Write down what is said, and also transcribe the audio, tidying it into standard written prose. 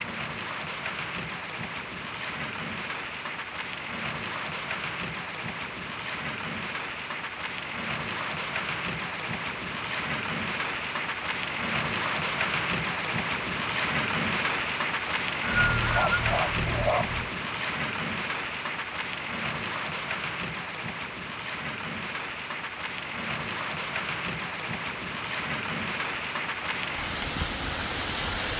(no speech)